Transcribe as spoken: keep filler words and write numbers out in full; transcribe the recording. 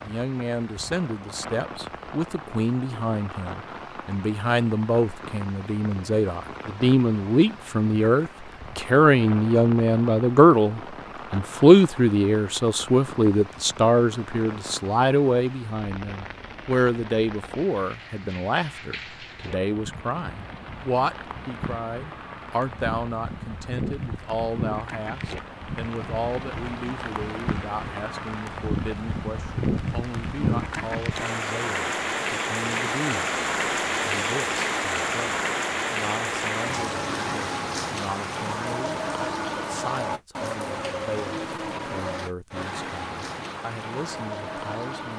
The young man descended the steps with the queen behind him, and behind them both came the demon Zadok. The demon leaped from the earth, carrying the young man by the girdle, and flew through the air so swiftly that the stars appeared to slide away behind them. Where the day before had been laughter, today was crying. "What," he cried, "art thou not contented with all thou hast, and with all that we do for thee, without asking the forbidden question? Only do not call upon Zadok, the king of the demons, and this is great. Not a sound of the not a sound, silence hung like a veil over the earth and the sky. I had listened to the powers